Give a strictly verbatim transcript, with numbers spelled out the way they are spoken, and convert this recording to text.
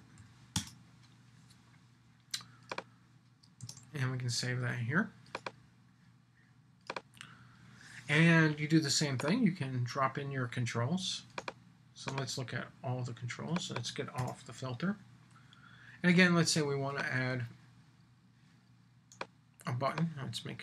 And we can save that here. And you do the same thing. You can drop in your controls. So let's look at all the controls. Let's get off the filter. And again, let's say we want to add a button. Let's make